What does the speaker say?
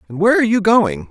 And where are you going?